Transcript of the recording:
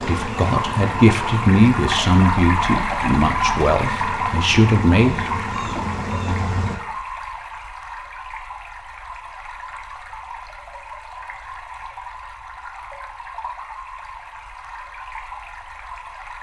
If God had gifted me with some beauty and much wealth, I should have made it.